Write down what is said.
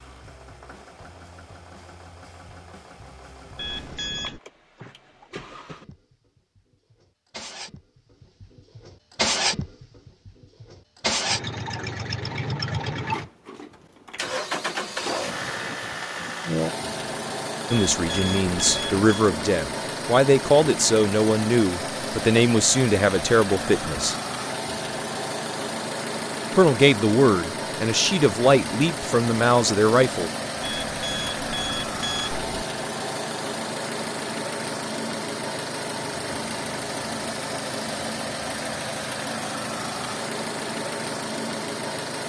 In this region means the River of Death. Why they called it so, no one knew, but the name was soon to have a terrible fitness. Colonel gave the word, and a sheet of light leaped from the mouths of their rifle.